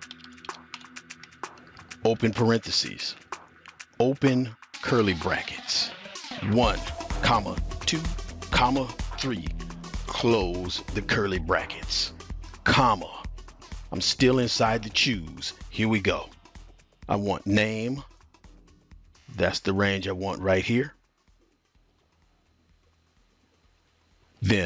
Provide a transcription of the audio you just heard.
open parentheses, open curly brackets, 1, 2, 3, close the curly brackets, comma. I'm still inside the choose. Here we go. I want name. That's the range I want right here. Then